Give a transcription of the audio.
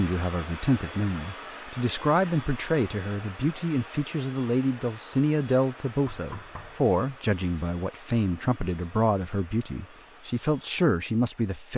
you have a retentive memory, to describe and portray to her the beauty and features of the Lady Dulcinea del Toboso, for, judging by what fame trumpeted abroad of her beauty, she felt sure she must be the